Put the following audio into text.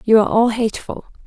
You are all hateful.